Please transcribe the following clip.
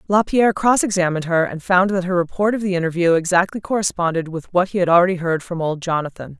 Lapierre cross-examined her and found that her report of the interview exactly corresponded with what he had already heard from old Jonathan.